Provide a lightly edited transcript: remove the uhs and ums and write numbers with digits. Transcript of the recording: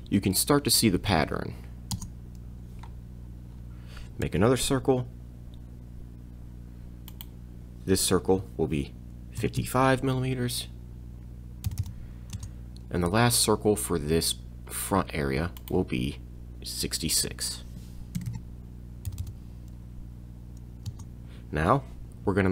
you can start to see the pattern. Make another circle. This circle will be 55 millimeters. And the last circle for this front area will be 66. Now, we're going to